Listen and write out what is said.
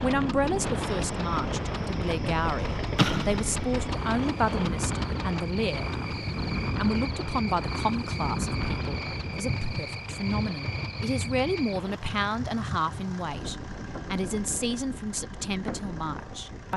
When umbrellas were first marched to Blairgowrie, they were sported only by the minister and the laird, and were looked upon by the common class of people as a perfect phenomenon. It is rarely more than £1.50 in weight, and is in season from September till March.